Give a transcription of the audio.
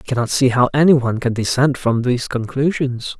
I cannot see how anyone can dissent from these conclusions.